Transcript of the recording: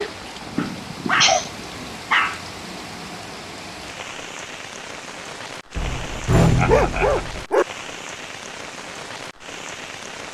(no speech)